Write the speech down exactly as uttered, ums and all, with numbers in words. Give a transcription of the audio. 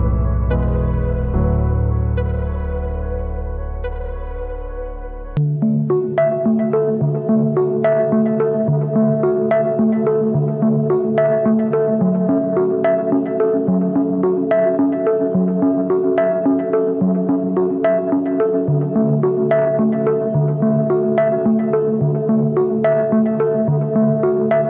(no speech)